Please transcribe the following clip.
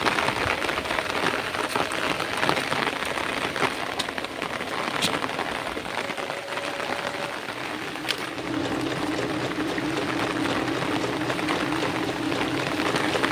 (no speech)